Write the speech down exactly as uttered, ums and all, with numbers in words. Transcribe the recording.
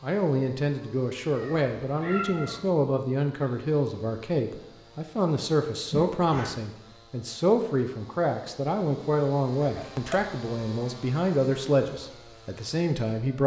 I only intended to go a short way, but on reaching the snow above the uncovered hills of our cape, I found the surface so promising and so free from cracks that I went quite a long way, and tracked the bull animals behind other sledges. At the same time, he brought